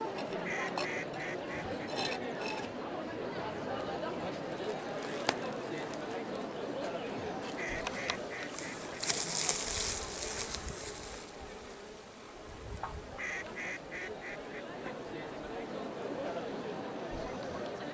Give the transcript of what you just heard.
(no speech)